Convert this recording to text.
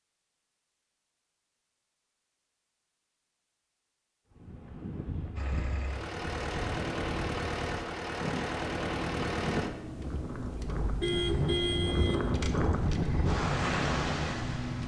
(no speech)